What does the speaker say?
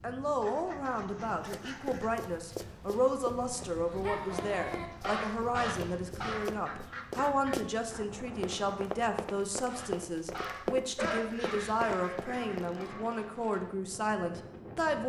And lo, all round about her equal brightness arose a lustre over what was there, like a horizon that is clearing up. How unto just entreaties shall be deaf those substances, which, to give me desire of praying them with one accord, grew silent. Thy